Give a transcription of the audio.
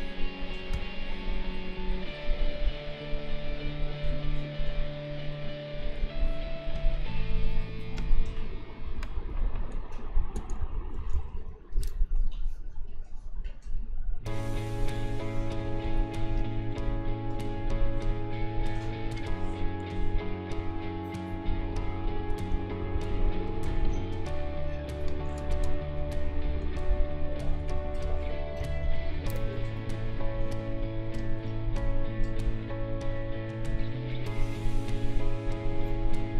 (no speech)